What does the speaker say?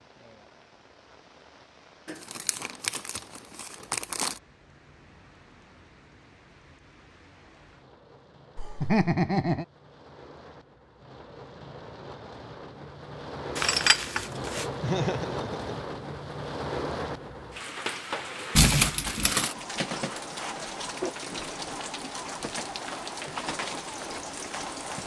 (no speech)